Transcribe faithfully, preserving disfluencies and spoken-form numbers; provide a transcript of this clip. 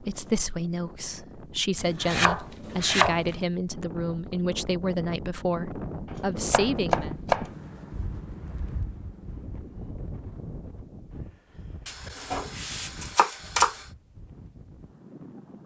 "It's this way, Noakes," she said gently, as she guided him into the room in which they were the night before. "Of saving men."